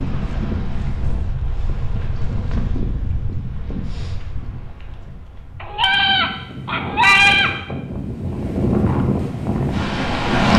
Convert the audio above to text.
(no speech)